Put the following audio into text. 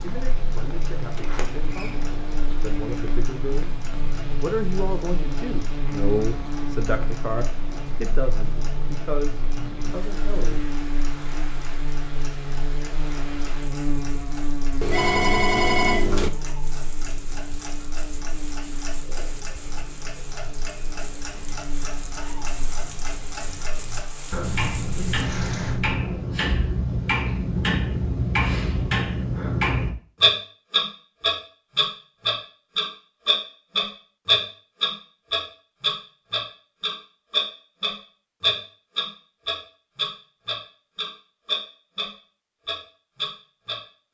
Isn't it funny to have a chicken house? Said one of the bigger girls. What are you all going to do? No, said Dr. Carr. It doesn't, because it doesn't know.